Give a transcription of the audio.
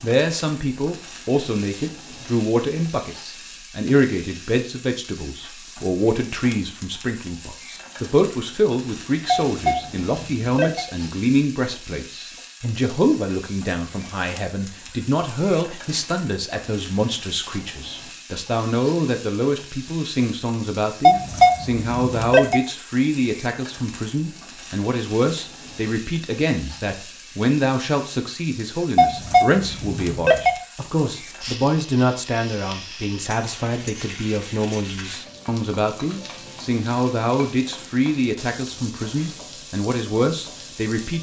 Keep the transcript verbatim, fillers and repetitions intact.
There some people, also naked, drew water in buckets and irrigated beds of vegetables or watered trees from sprinkling pots. The boat was filled with Greek soldiers in lofty helmets and gleaming breastplates. And Jehovah, looking down from high heaven, did not hurl his thunders at those monstrous creatures. Dost thou know that the lowest people sing songs about thee, sing how thou didst free the attackers from prison? And what is worse, they repeat again that when thou shalt succeed his holiness, rents will be abolished. Of course, the boys do not stand around, being satisfied they could be of no more use. Songs about thee, sing how thou didst free the attackers from prison, and what is worse, they repeat